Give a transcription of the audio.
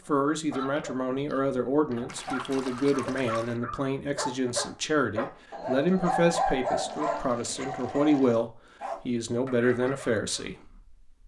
prefers either matrimony or other ordinance before the good of man and the plain exigence of charity, let him profess Papist or Protestant or what he will, he is no better than a Pharisee.